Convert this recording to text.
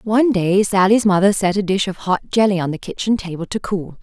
One day, Sally's mother set a dish of hot jelly on the kitchen table to cool.